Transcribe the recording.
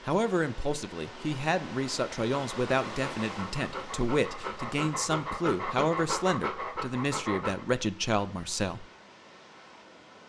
However impulsively, he hadn't reached out Troyon's without definite intent, to wit, to gain some clue, however slender, to the mystery of that wretched child Marcel.